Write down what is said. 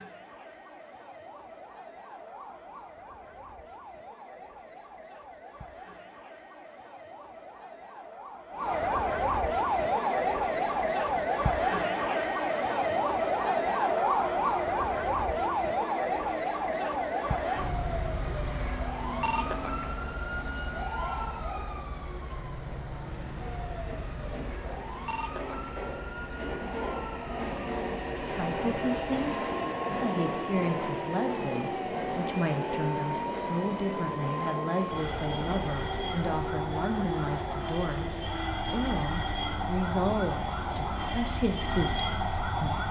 Try Christmas, please? Had the experience with Leslie, which might have turned out so differently had Leslie played lover and offered London life to Doris, or resolved to press his suit and